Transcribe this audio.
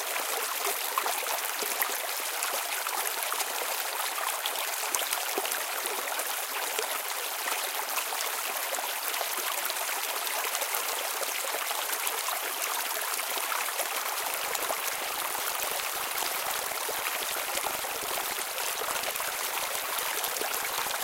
(no speech)